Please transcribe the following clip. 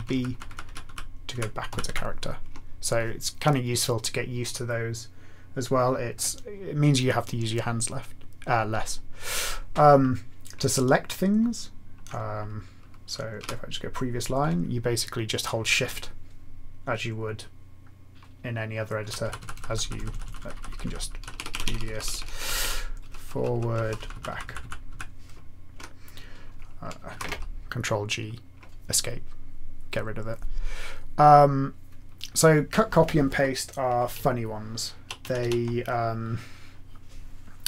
B to go backwards a character. So it's kind of useful to get used to those as well. It means you have to use your hands less. To select things, so if I just go previous line, you basically just hold Shift as you would in any other editor. As you can just previous, forward, back, Control G, escape, get rid of it. So cut, copy and paste are funny ones. They